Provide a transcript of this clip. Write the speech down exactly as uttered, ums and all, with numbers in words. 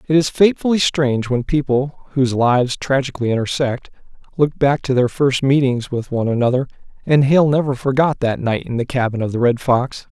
It is fatefully strange when people, whose lives tragically intersect, look back to their first meetings with one another, and Hale never forgot that night in the cabin of the Red Fox.